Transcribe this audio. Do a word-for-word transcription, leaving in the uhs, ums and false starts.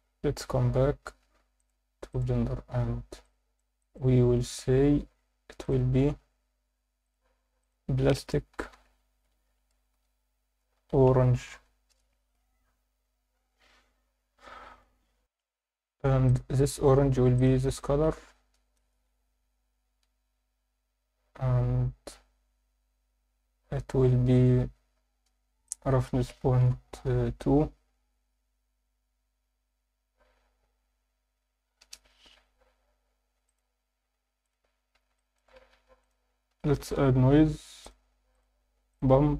let's come back to gender and we will say it will be plastic orange, and this orange will be this color, and it will be roughness point uh, two. Let's add noise, bump,